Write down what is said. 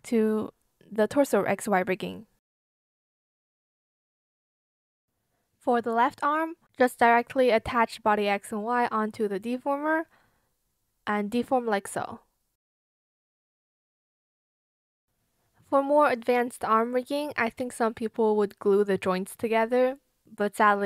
to the torso XY rigging. For the left arm, just directly attach body X and Y onto the deformer and deform like so. For more advanced arm rigging, I think some people would glue the joints together, but sadly